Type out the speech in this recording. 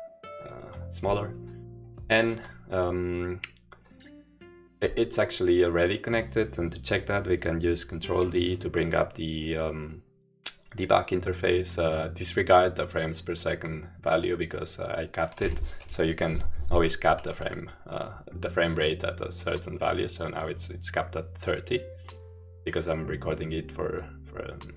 smaller. And it's actually already connected, and to check that we can use Ctrl-D to bring up the debug interface. Disregard the frames per second value because I capped it, so you can always cap the frame rate at a certain value. So now it's capped at 30 because I'm recording it for